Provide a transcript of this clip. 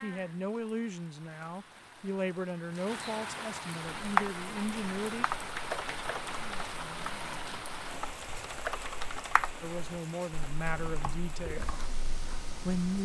He had no illusions now. He labored under no false estimate of either the ingenuity. There was no more than a matter of detail. When